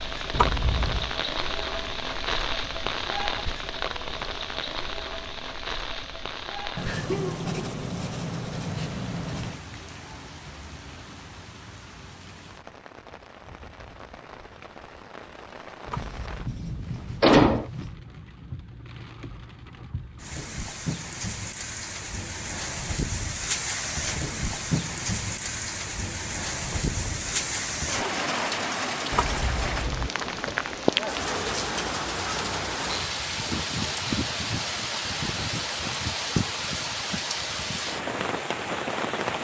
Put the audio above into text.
(no speech)